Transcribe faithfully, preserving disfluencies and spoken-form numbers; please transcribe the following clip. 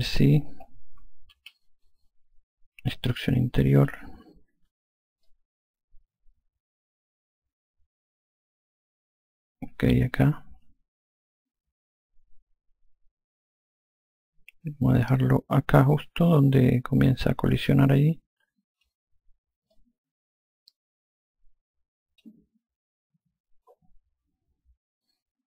Sí. Instrucción interior. Ok, acá. Voy a dejarlo acá justo donde comienza a colisionar allí.